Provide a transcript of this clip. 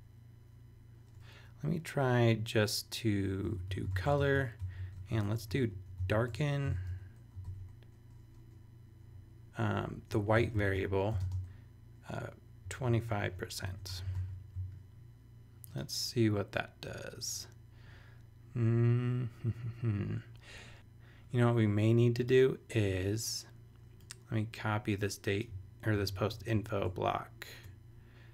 Let me try just to do color, and let's do darken the white variable 25%. Let's see what that does. You know what we may need to do is, let me copy this date or this post info block.